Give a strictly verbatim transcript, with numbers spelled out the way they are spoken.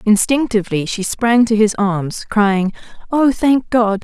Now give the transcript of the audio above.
Instinctively she sprang to his arms, crying, "Oh, thank God!